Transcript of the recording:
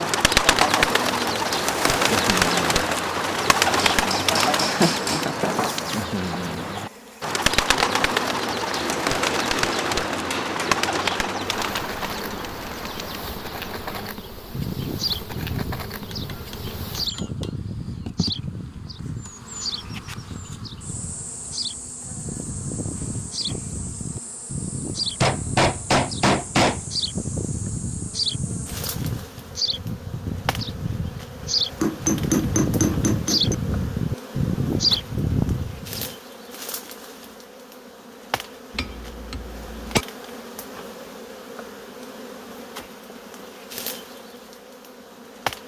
(no speech)